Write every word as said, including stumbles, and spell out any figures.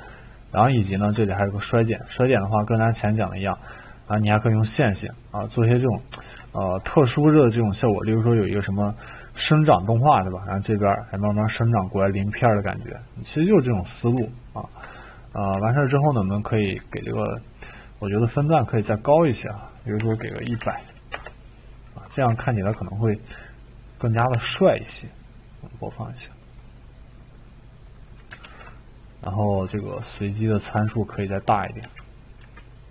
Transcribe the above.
然后以及呢这里还有个衰减，衰减的话跟咱前讲的一样啊，你还可以用线性啊做一些这种呃特殊的这种效果，例如说有一个什么生长动画，对吧？然后这边还慢慢生长过来鳞片的感觉，其实就是这种思路啊。呃，完事之后呢，我们可以给这个，我觉得分段可以再高一些啊，比如说给个一百啊，这样看起来可能会更加的帅一些。我们播放一下，然后这个随机的参数可以再大一点。